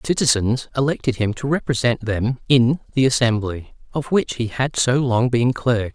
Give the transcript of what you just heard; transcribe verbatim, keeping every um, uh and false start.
Citizens elected him to represent them in the assembly, of which he had so long been clerk.